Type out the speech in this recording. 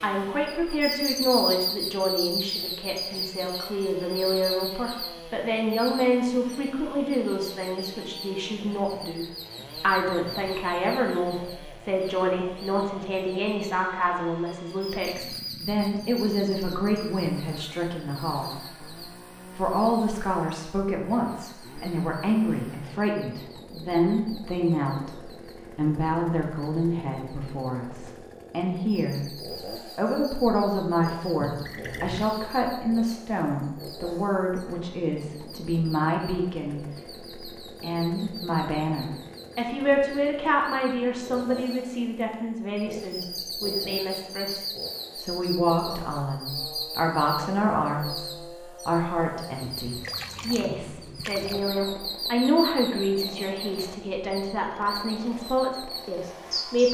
I am quite prepared to acknowledge that John Ames should have kept himself clear of Amelia Roper, but then young men so frequently do those things which they should not do. I don't think I ever know, said Johnny, not intending any sarcasm on Mrs. Lupex. Then it was as if a great wind had stricken the hall, for all the scholars spoke at once, and they were angry and frightened. Then they knelt and bowed their golden head before us. And here, over the portals of my fort, I shall cut in the stone the word which is to be my beacon and my banner. If you were to wear a cap, my dear, somebody would see the difference very soon, wouldn't they, Miss Bruce? So we walked on, our box in our arms, our heart empty. Yes, said Amelia. I know how great is your haste to get down to that fascinating spot. Yes.